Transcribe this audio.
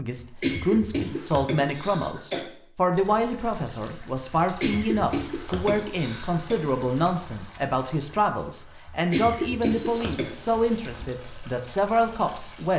Kunst sold many chromos, for the wily professor was far-seeing enough to work in considerable nonsense about his travels and got even the police so interested that several cops were